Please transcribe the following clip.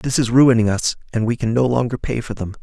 This is ruining us, and we can no longer pay for them.